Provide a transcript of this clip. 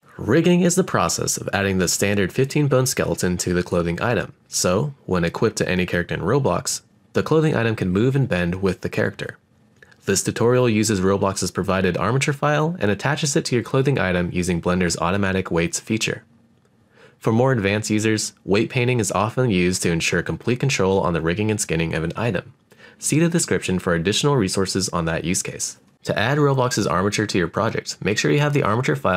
Rigging is the process of adding the standard 15-bone skeleton to the clothing item, so when equipped to any character in Roblox, the clothing item can move and bend with the character. This tutorial uses Roblox's provided armature file and attaches it to your clothing item using Blender's automatic weights feature. For more advanced users, weight painting is often used to ensure complete control on the rigging and skinning of an item. See the description for additional resources on that use case. To add Roblox's armature to your project, make sure you have the armature file